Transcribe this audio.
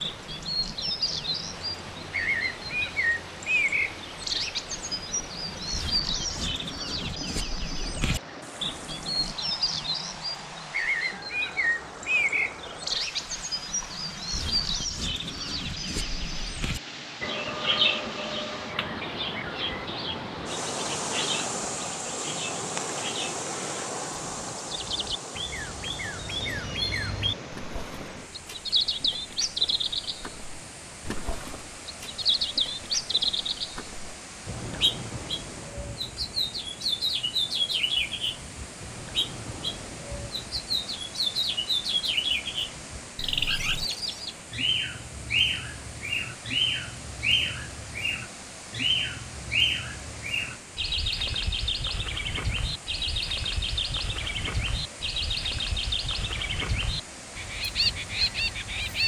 (no speech)